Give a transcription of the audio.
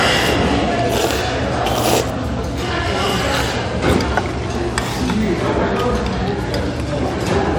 (no speech)